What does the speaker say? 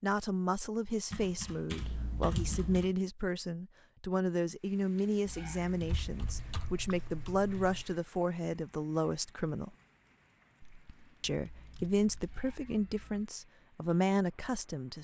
Not a muscle of his face moved while he submitted his person to one of those ignominious examinations which make the blood rush to the forehead of the lowest criminal. Evinced the perfect indifference of a man accustomed to